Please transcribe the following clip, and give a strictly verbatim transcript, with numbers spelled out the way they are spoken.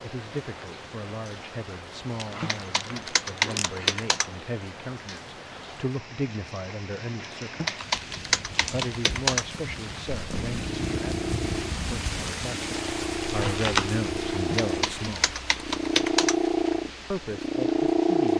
It is difficult for a large-headed, small-eyed youth of lumbering make and heavy countenance to look dignified under any circumstances, but it is more especially so when his personal attractions are red nose and yellow small. Purpose of the